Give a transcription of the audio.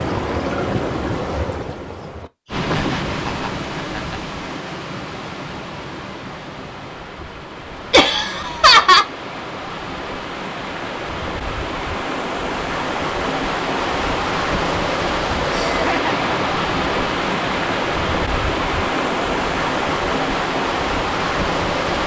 (no speech)